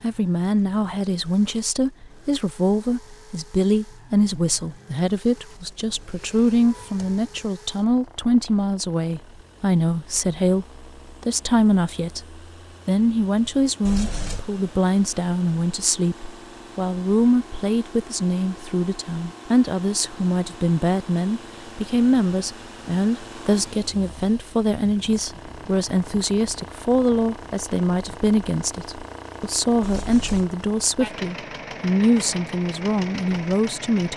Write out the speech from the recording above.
Every man now had his Winchester, his revolver, his billy and his whistle. The head of it was just protruding from the natural tunnel 20 miles away. "I know," said Hale. "There's time enough yet." Then he went to his room, pulled the blinds down and went to sleep, while rumour played with his name through the town. And others, who might have been bad men, became members and, thus getting a vent for their energies, were as enthusiastic for the law as they might have been against it. He saw her entering the door swiftly. He knew something was wrong and he rose to meet her.